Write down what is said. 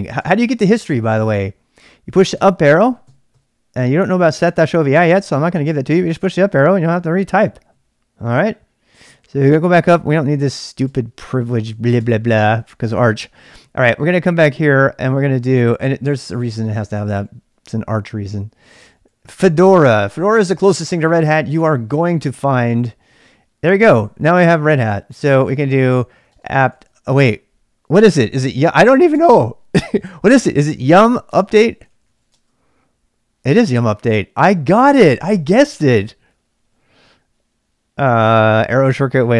How do you get to history, by the way? You push the up arrow, and you don't know about set-ovi yet, so I'm not going to give that to you. You just push the up arrow, and you don't have to retype. All right? So we're going to go back up. We don't need this stupid privilege, blah, blah, blah, because of Arch. All right, we're going to come back here, and we're going to do, and there's a reason it has to have that. It's an Arch reason. Fedora. Fedora is the closest thing to Red Hat you are going to find. There we go. Now we have Red Hat. So we can do apt. Oh, wait. What is it? Is it yum? I don't even know. What is it? Is it yum update? It is yum update. I got it. I guessed it. Arrow shortcut way.